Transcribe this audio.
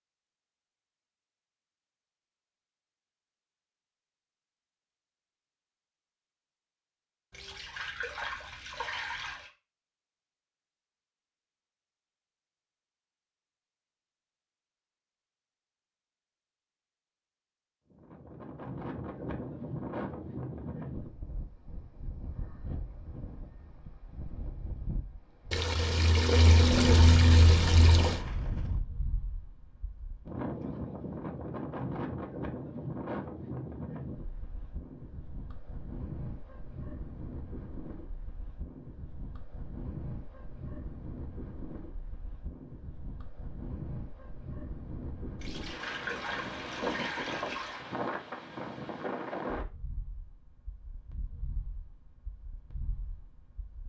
(no speech)